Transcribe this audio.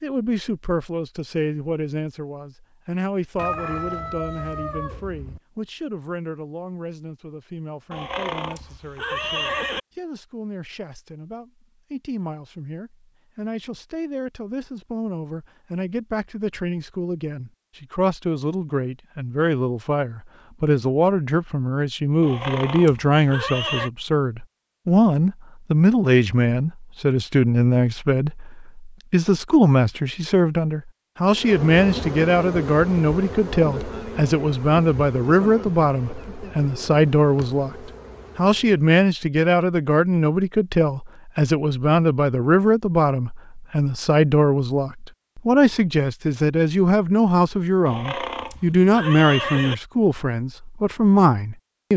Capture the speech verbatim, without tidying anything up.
it would be superfluous to say what his answer was, and how he thought what he would have done had he been free, which should have rendered a long residence with a female friend quite unnecessary for sure. He has a school near Shaston, about eighteen miles from here, and I shall stay there till this is blown over and I get back to the training school again." She crossed to his little grate and very little fire, but as the water dripped from her as she moved, the idea of drying herself was absurd. "Juan, the middle-aged man," said a student in the next bed, "is the schoolmaster she served under." How she had managed to get out of the garden nobody could tell, as it was bounded by the river at the bottom, and the side door was locked. How she had managed to get out of the garden nobody could tell, as it was bounded by the river at the bottom, and the side door was locked. What I suggest is that as you have no house of your own, you do not marry from your school friends, but from mine.